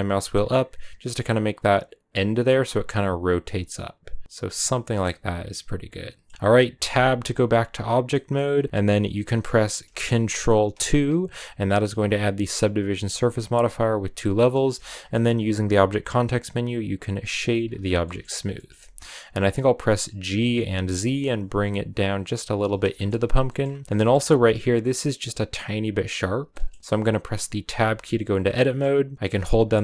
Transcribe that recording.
my mouse wheel up just to kind of make that end there so it kind of rotates up. So something like that is pretty good. All right, tab to go back to object mode, and then you can press Control 2, and that is going to add the subdivision surface modifier with 2 levels, and then using the object context menu, you can shade the object smooth. And I think I'll press G and Z and bring it down just a little bit into the pumpkin. And then also right here, this is just a tiny bit sharp. So I'm going to press the tab key to go into edit mode. I can hold down